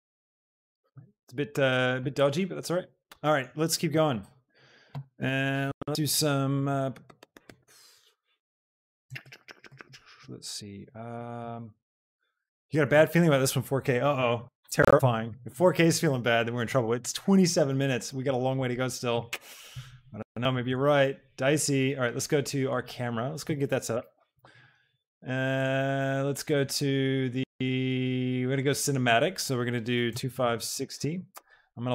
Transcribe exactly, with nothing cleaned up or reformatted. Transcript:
It's a bit, uh, a bit dodgy, but that's all right. All right, let's keep going. And let's do some, uh, let's see. Um, you got a bad feeling about this one, four K. Uh-oh, terrifying. If four K is feeling bad, then we're in trouble. It's twenty-seven minutes. We got a long way to go still. I don't know, maybe you're right. Dicey. All right, let's go to our camera. Let's go get that set up. Uh, let's go to the, we're gonna go cinematic. So we're gonna do twenty-five sixty. I'm gonna